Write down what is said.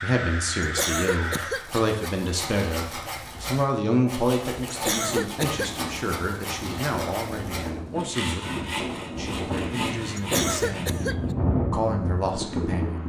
They had been seriously ill. Her life had been despaired of. Somehow the young Polytechnic student seemed anxious to assure her that she was now all right again, or seemed to be. She could hear images in the sand, calling her lost companion.